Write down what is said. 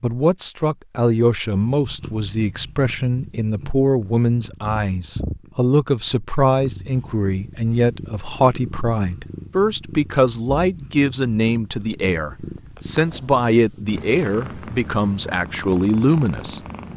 But what struck Alyosha most was the expression in the poor woman's eyes, a look of surprised inquiry and yet of haughty pride. First, because light gives a name to the air, since by it the air becomes actually luminous.